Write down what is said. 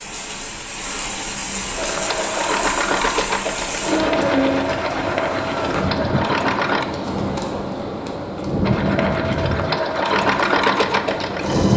(no speech)